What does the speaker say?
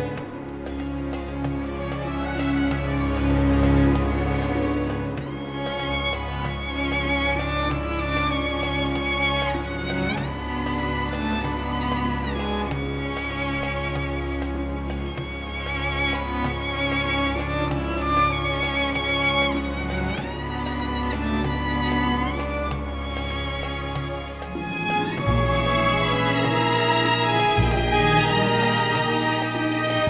(no speech)